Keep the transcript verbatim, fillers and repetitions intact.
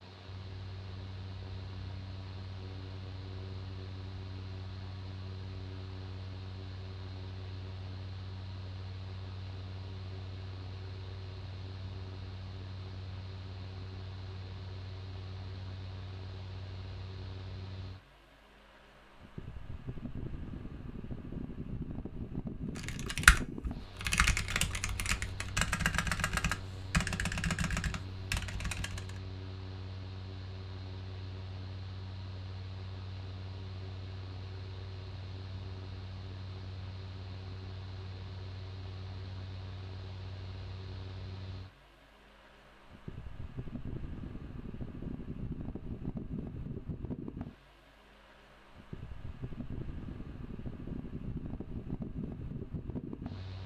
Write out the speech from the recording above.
(no speech)